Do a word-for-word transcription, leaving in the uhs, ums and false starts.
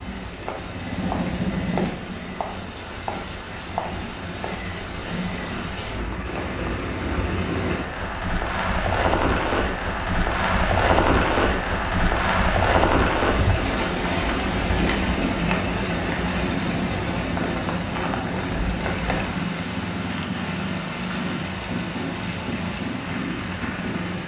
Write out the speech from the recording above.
(no speech)